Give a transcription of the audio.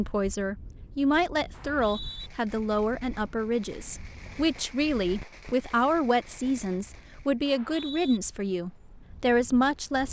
Poyser, you might let Thurl have the lower and upper ridges, which really, with our wet seasons, would be a good riddance for you. There is much less